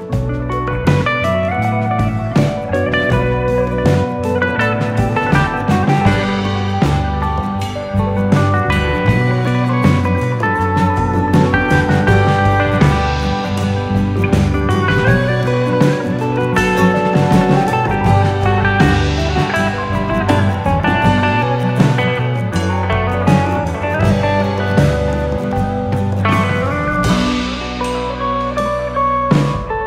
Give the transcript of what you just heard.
(no speech)